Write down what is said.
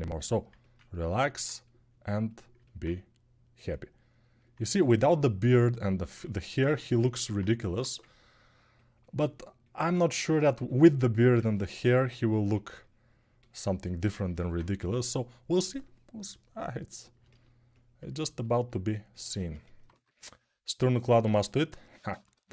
anymore. So relax and be happy. You see, without the beard and the hair, he looks ridiculous. But I'm not sure that with the beard and the hair, he will look something different than ridiculous. So we'll see. It's just about to be seen. Струну кладу мастует.